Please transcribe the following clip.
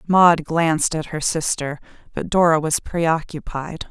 Maud glanced at her sister, but Dora was preoccupied.